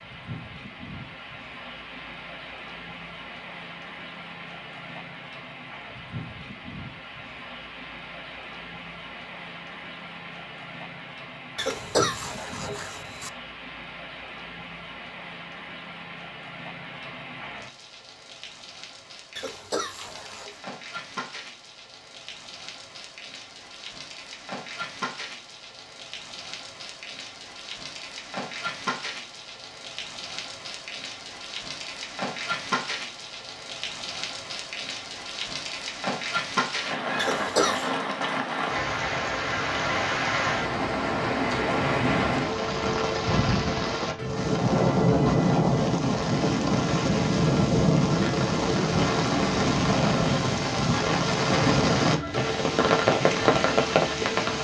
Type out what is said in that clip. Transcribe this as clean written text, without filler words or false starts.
(no speech)